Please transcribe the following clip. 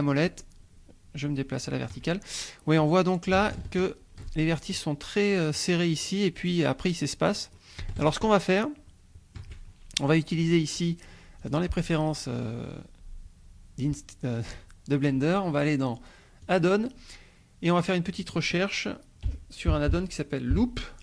molette. Je me déplace à la verticale. Oui, on voit donc là que les vertices sont très serrés ici et puis après ils s'espacent. Alors ce qu'on va faire, on va utiliser ici dans les préférences de Blender, on va aller dans Add-on et on va faire une petite recherche sur un add-on qui s'appelle Loop.